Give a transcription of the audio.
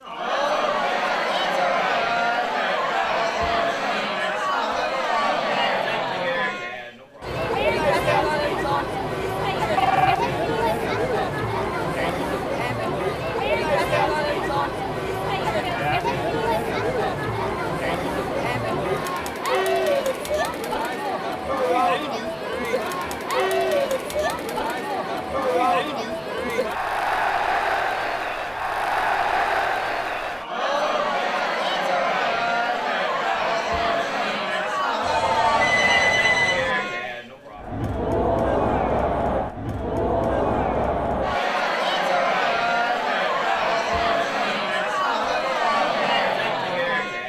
(no speech)